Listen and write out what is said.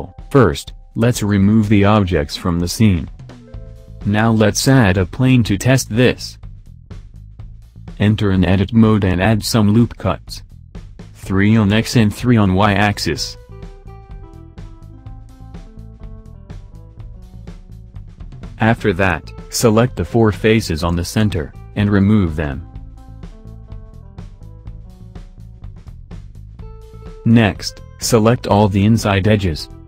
First, let's remove the objects from the scene. Now let's add a plane to test this. Enter in edit mode and add some loop cuts. 3 on X and 3 on Y axis. After that, select the 4 faces on the center, and remove them. Next, select all the inside edges,